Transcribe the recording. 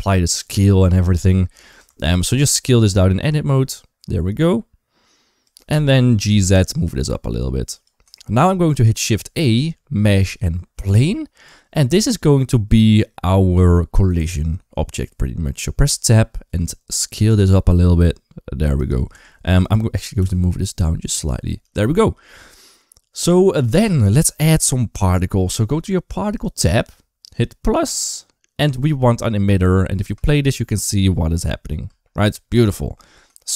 apply the scale and everything. So just scale this down in edit mode. There we go. And then GZ, move this up a little bit. Now I'm going to hit Shift A, Mesh and Plane. And this is going to be our collision object pretty much. So press Tab and scale this up a little bit. There we go. I'm actually going to move this down just slightly. There we go. So then let's add some particles. So go to your particle tab, hit plus, and we want an emitter. And if you play this, you can see what is happening, right? Beautiful.